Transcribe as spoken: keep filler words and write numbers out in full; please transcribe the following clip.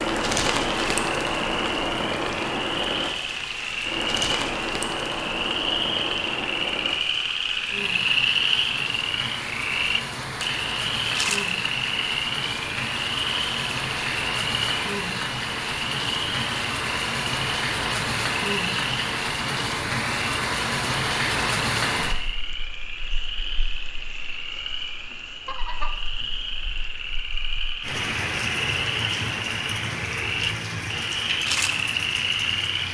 (no speech)